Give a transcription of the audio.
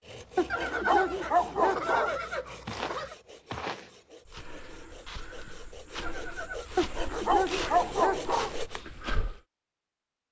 (no speech)